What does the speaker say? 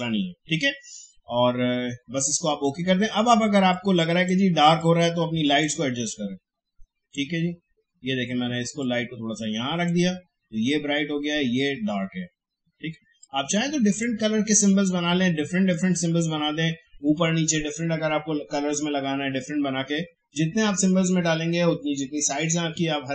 नहीं है, ठीक है। और बस इसको आप ओके कर दें। अब आप अगर आपको लग रहा है कि जी डार्क हो रहा है तो अपनी लाइट्स को एडजस्ट करें, ठीक है जी। ये देखें मैंने इसको लाइट को थोड़ा सा यहाँ रख दिया तो ये ब्राइट हो गया है, ये डार्क है, ठीक। आप चाहें तो डिफरेंट कलर के सिंबल्स बना लें, डिफरेंट सिंबल्स बना दें, ऊपर नीचे डिफरेंट अगर आपको कलर्स में लगाना है डिफरेंट बना के। जितने आप सिंबल्स में डालेंगे उतनी जितनी साइड्स हैं आपकी, आप